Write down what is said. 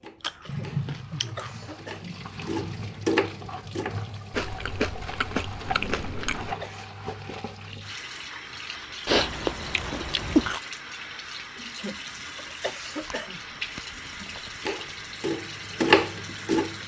(no speech)